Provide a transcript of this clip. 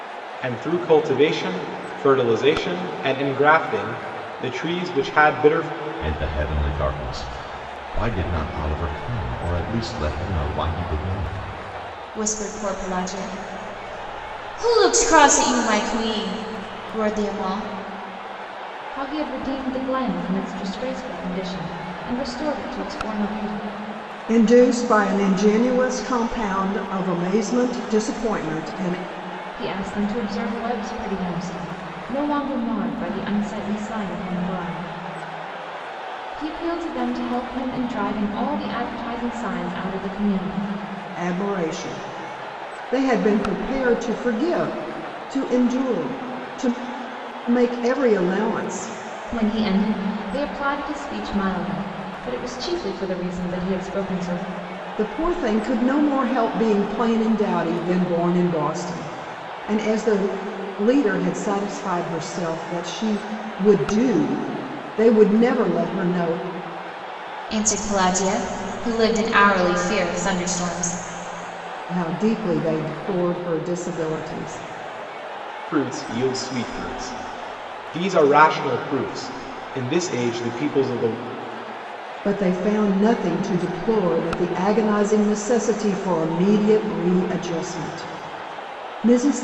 And through cultivation, fertilization, and engrafting, the trees which had bitter and the heavenly gardens. Why did not Oliver come, or at least let him know why he did not? Whispered poor Pelagia. Who looks cross at you, my queen? Roared the Amal. How he had redeemed the glen from its disgraceful condition, and restored it to its former beauty. Induced by an ingenuous compound of amazement, disappointment, and he asked them to observe Webb's pretty homestead, no longer marred by the unsightly sign upon the blind. He appealed to them to help him in driving all the advertising signs out of the community. Admiration. They had been prepared to forgive, to endure, to make every allowance. When he ended, they applauded his speech mildly, but it was chiefly for the reason that he had spoken so. The poor thing could no more help being plain and dowdy than born in Boston. And as the leader had satisfied herself that she would do, they would never let her know, answered Pelagia, who lived in hourly fear of thunderstorms. How deeply they deplored her disabilities. Fruits yield sweet fruits. These are rational proofs. In this age, the peoples of the... But they found nothing to deplore but the agonizing necessity for immediate readjustment. Mrs.